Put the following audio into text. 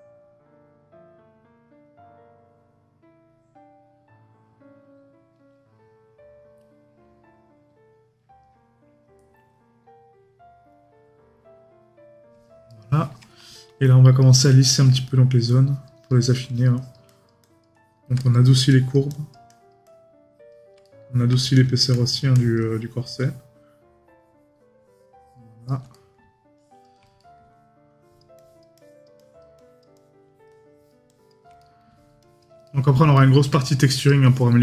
Voilà. Et là, on va commencer à lisser un petit peu donc les zones pour les affiner. Hein. Donc on adoucit les courbes. On adoucit l'épaisseur aussi hein, du corset. Voilà. Donc après on aura une grosse partie texturing hein, pour améliorer